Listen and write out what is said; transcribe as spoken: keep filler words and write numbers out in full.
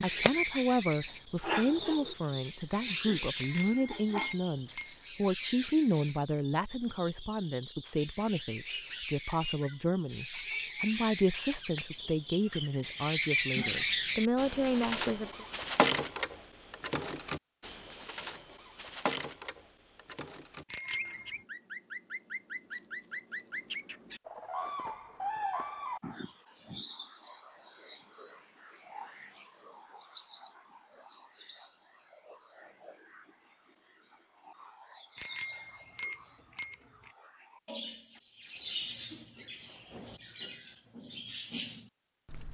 I cannot, however, refrain from referring to that group of learned English nuns who are chiefly known by their Latin correspondence with Saint Boniface, the Apostle of Germany, and by the assistance which they gave him in his arduous labors. The military masters of...